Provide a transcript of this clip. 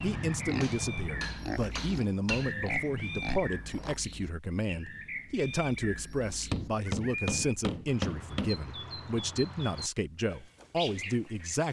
He instantly disappeared, but even in the moment before he departed to execute her command, he had time to express by his look a sense of injury forgiven, which did not escape Joe. Always do exactly